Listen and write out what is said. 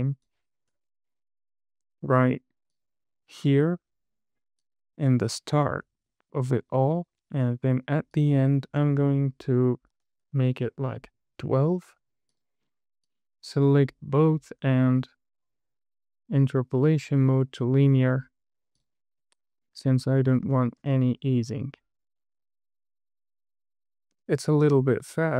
right here in the start of it all, and then at the end I'm going to make it like 12. Select both and interpolation mode to linear, since I don't want any easing. It's a little bit fast.